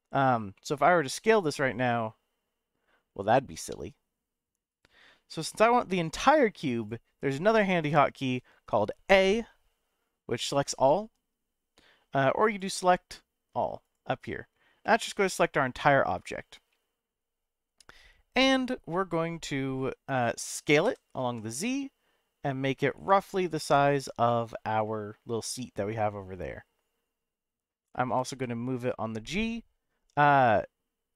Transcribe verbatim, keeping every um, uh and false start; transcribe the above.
Um, so if I were to scale this right now, well, that'd be silly. So since I want the entire cube, there's another handy hotkey called A, which selects all, uh, or you do select all up here. That's just going to select our entire object. And we're going to uh, scale it along the Z and make it roughly the size of our little seat that we have over there. I'm also going to move it on the G. Uh,